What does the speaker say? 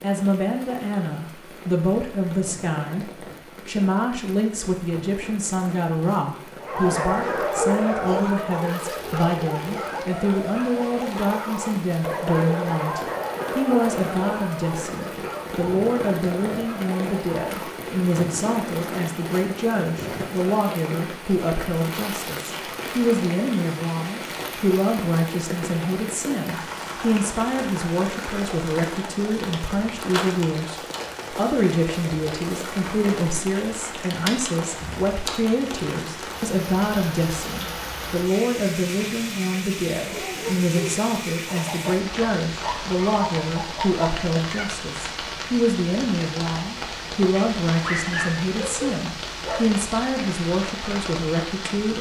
As Mabanda Anna, the boat of the sky, Shamash links with the Egyptian sun god Ra, whose bark sailed over the heavens by day and through the underworld of darkness and death during the night. He was a god of destiny, the lord of the living and the dead, and was exalted as the great judge, the lawgiver who upheld justice. He was the enemy of Ra, who loved righteousness and hated sin. He inspired his worshippers with rectitude and punished evildoers. Other Egyptian deities, including Osiris and Isis, wept creative tears. He was a god of destiny, the lord of the living and the dead, and was exalted as the great judge, the lawgiver who upheld justice. He was the enemy of Ra, who loved righteousness and hated sin. He inspired his worshippers with rectitude